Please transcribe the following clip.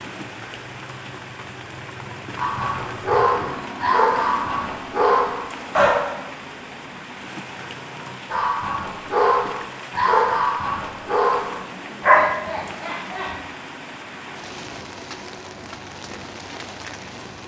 (no speech)